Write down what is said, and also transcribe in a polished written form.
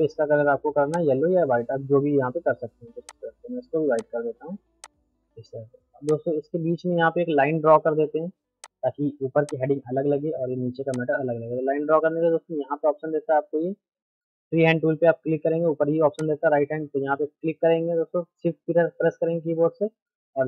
इसका कलर आपको करना है येलो या व्हाइट, आप जो भी यहाँ पे कर सकते हैं। तो मैं इसको भी व्हाइट कर देता हूँ इस तरह से। अब दोस्तों इसके बीच में यहाँ पे एक लाइन ड्रॉ कर देते हैं ताकि ऊपर की हेडिंग अलग लगे और ये नीचे का मैटर अलग लगे। तो लाइन ड्रॉ करने का दोस्तों यहाँ पे ऑप्शन देता है आपको, ये फ्री हैंड टूल पे आप क्लिक करेंगे, ऊपर ही ऑप्शन देता है राइट हैंड, तो यहाँ पे क्लिक करेंगे दोस्तों, शिफ्ट प्रेस करेंगे कीबोर्ड से और